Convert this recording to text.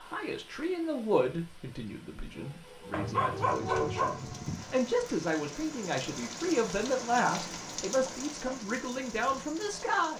highest tree in the wood, continued the pigeon, raising its voice. And just as I was thinking I should be free of them at last, they must needs come wriggling down from the sky.